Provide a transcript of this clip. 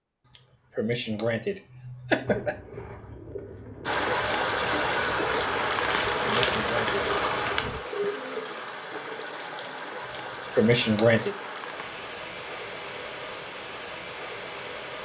Permission granted. Permission granted. Permission granted.